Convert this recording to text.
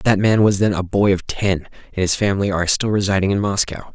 That man was then a boy of 10, and his family are still residing in Moscow.